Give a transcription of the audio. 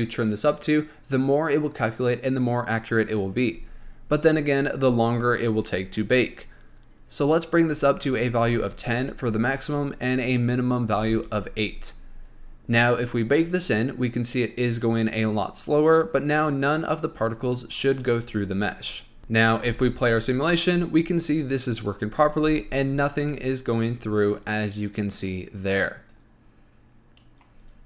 you turn this up to, the more it will calculate and the more accurate it will be. But then again, the longer it will take to bake. So let's bring this up to a value of 10 for the maximum and a minimum value of 8. Now, if we bake this in, we can see it is going a lot slower, but now none of the particles should go through the mesh. Now, if we play our simulation, we can see this is working properly and nothing is going through, as you can see there.